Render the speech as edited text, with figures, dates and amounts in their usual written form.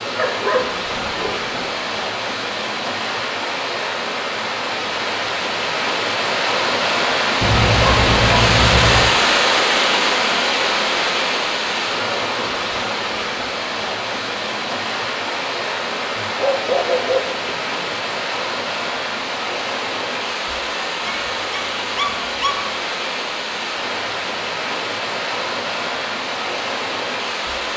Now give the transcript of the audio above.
(no speech)